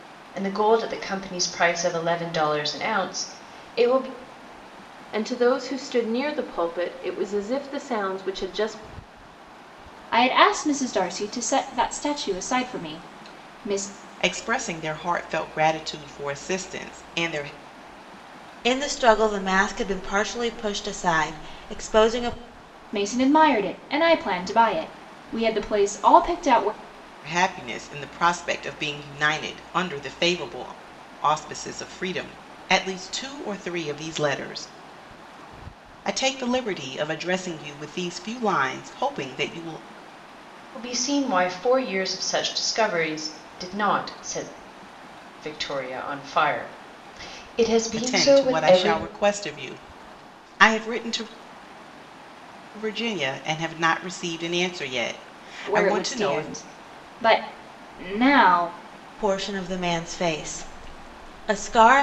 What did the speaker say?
and the gold at the company's price of $11 an ounce, it will be. And to those who stood near the pulpit, it was as if the sounds which had just. I had asked Mrs. Darcy to set that statue aside for me. Expressing their heartfelt gratitude for assistance and their. In the struggle, the mask had been partially pushed aside, exposing a. Mason admired it, and I planned to buy it. We had the place all picked out. Happiness in the prospect of being united under the favorable auspices of freedom. At least 2 or 3 of these letters. I take the liberty of addressing you with these few lines, hoping that you will be seen why 4 years of such discoveries did not set Victoria on fire. It has been so with what I shall request of you. I have written to Virginia and have not received an answer yet. I want to know if. But now. Portion of the man's face. A scar